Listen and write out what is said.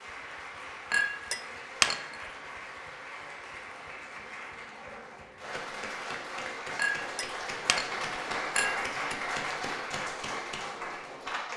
(no speech)